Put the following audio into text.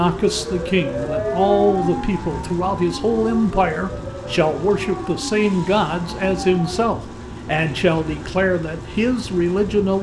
Antiochus the king, that all the people throughout his whole empire shall worship the same gods as himself, and shall declare that his religion